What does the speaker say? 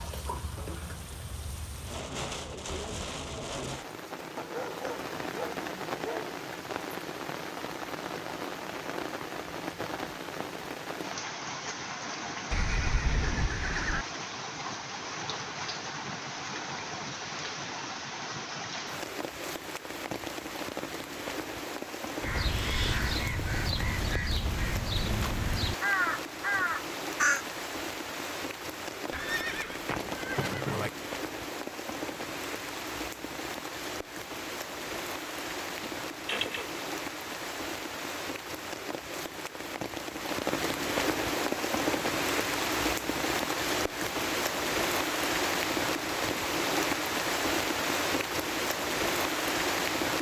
(no speech)